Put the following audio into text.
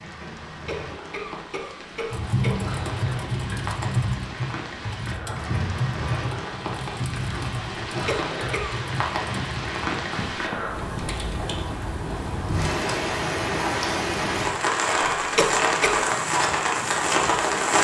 (no speech)